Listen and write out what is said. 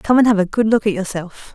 Come and have a good look at yourself.